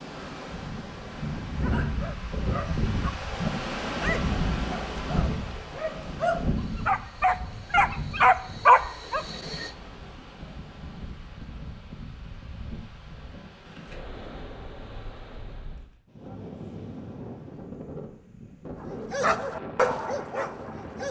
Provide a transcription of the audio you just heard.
(no speech)